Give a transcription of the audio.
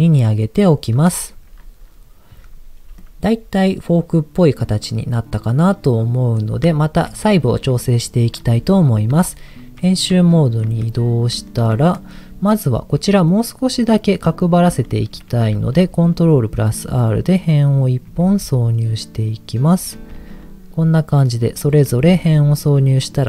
に上げておきます。だいたいフォークっぽい形になったかなと思うので、また細部を調整していきたいと思います。編集モードに移動したら、まずはこちらもう少しだけ角張らせていきたいので、Ctrl+R で辺を1本挿入していきます。こんな感じでそれぞれ辺を挿入した